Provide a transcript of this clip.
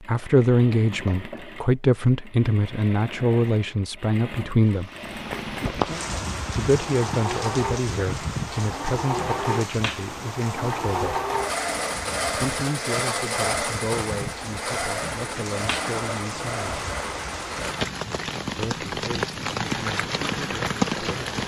After their engagement, quite different, intimate and natural relations sprang up between them. The good he has done to everybody here, and his presence up to the gentry, is incalculable. Sometimes the others would get up and go away, and the couple, left alone, still remain silent.